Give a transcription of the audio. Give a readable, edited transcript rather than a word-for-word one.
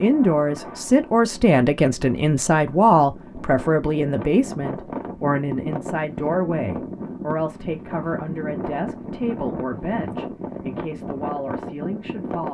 Indoors, sit or stand against an inside wall, preferably in the basement, or in an inside doorway, or else take cover under a desk, table, or bench, in case the wall or ceiling should fall.